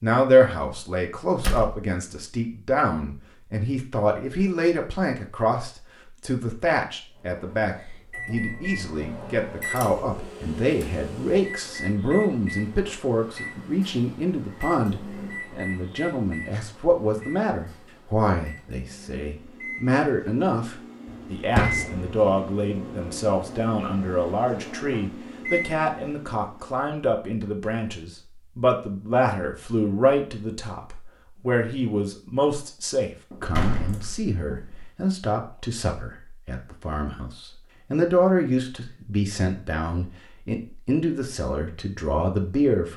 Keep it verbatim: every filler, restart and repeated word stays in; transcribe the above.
Now their house lay close up against a steep down, and he thought if he laid a plank across to the thatch at the back, he'd easily get the cow up. And they had rakes and brooms and pitchforks reaching into the pond, and the gentleman asked what was the matter. Why, they say, matter enough. The ass and the dog laid themselves down under a large tree. The cat and the cock climbed up into the branches, but the latter flew right to the top, where he was most safe. Come and see her, and stop to supper at the farmhouse. And the daughter used to be sent down in, into the cellar to draw the beer